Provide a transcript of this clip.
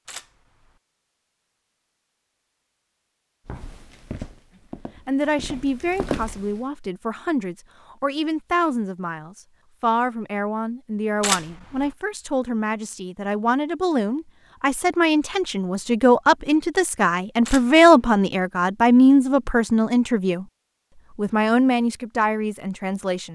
and that I should be very possibly wafted for hundreds or even thousands of miles, far from Erewhon and the Erewhonian. When I first told Her Majesty that I wanted a balloon, I said my intention was to go up into the sky and prevail upon the air god by means of a personal interview, with my own manuscript diaries and translation.